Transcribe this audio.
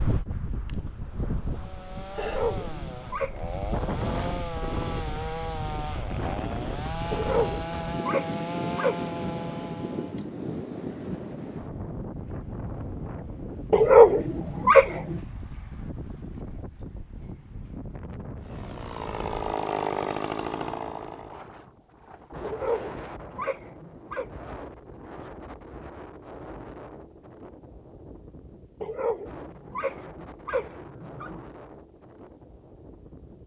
(no speech)